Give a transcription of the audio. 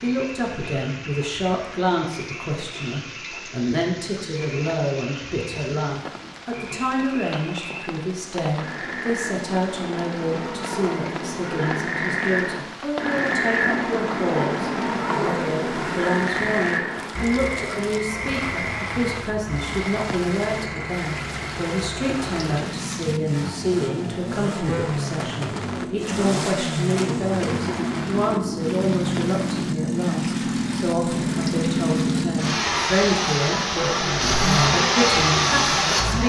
He looked up again with a sharp glance at the questioner, and then tittered a low and bitter laugh. At the time arranged the previous day, they set out on their walk to see Mrs. Higgins and his daughter. They will take up your calls, the last morning, and looked at the new speaker, of whose presence she had not been aware to begin. They restrict her note to see and seeing to accompany the procession, each one questioning the bearers, who answered almost reluctantly at last, so often have they told the tale. Very clear, but pity